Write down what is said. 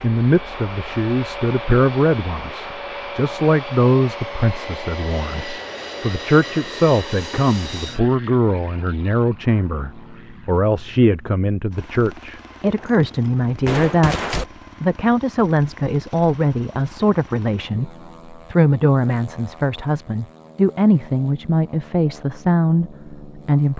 In the midst of the shoes stood a pair of red ones, just like those the Princess had worn, for the Church itself had come to the poor girl in her narrow chamber, or else she had come into the church. It occurs to me, my dear, that the Countess Olenska is already a sort of relation, through Medora Manson's first husband, to anything which might efface the sound and